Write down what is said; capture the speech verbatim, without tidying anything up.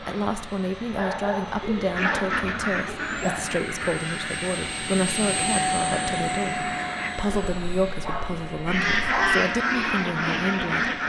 At last one evening I was driving up and down Torquay Terrace, as the street was called in which they boarded, when I saw a cab drive up to their door. Puzzled the New Yorkers would puzzle the Londoners, so I dipped my finger in my own blood